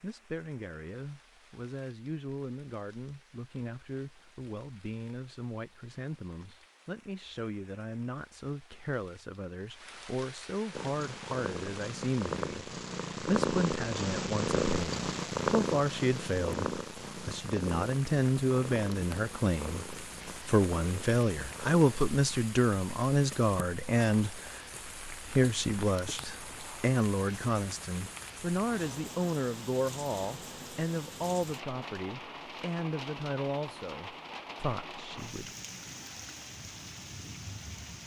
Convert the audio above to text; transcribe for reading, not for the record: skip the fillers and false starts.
Miss Berengaria was as usual in the garden, looking after the well-being of some white chrysanthemums. Let me show you that I am not so careless of others, or so hard-hearted as I seem to be. Miss Plantagenet once again. So far she had failed, but she did not intend to abandon her claim for one failure. I will put Mr. Durham on his guard, and... Here she blushed. And Lord Coniston. Bernard is the owner of Gore Hall, and of all the property, and of the title also. Thought she would